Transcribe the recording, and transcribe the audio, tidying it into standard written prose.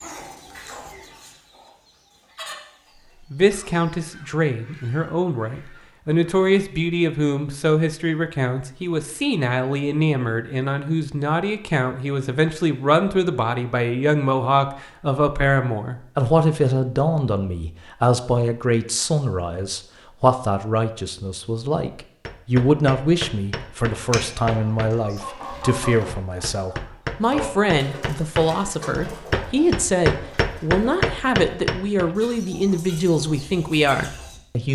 Viscountess Drane, in her own right, a notorious beauty of whom, so history recounts, he was senilely enamored and on whose naughty account he was eventually run through the body by a young Mohawk of a paramour. And what if it had dawned on me, as by a great sunrise, what that righteousness was like? You would not wish me, for the first time in my life, to fear for myself. My friend, the philosopher, he had said, will not have it that we are really the individuals we think we are.